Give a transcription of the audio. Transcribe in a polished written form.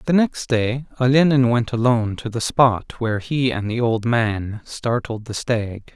The next day, Olenin went alone to the spot where he and the old man startled the stag.